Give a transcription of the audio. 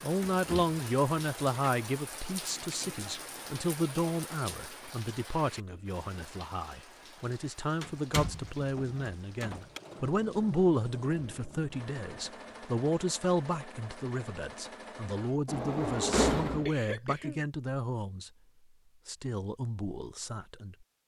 All night long Yoharneth Lahai giveth peace to cities until the dawn hour and the departing of Yoharneth Lahai, when it is time for the gods to play with men again. But when Umbul had grinned for 30 days, the waters fell back into the riverbeds, and the lords of the rivers slunk away back again to their homes. Still Umbul sat and